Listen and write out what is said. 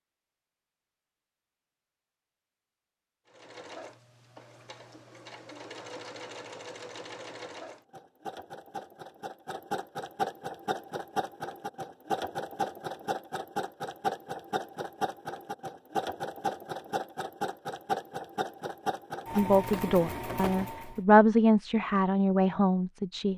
and bolted the door. "It rubs against your hat on your way home," said she.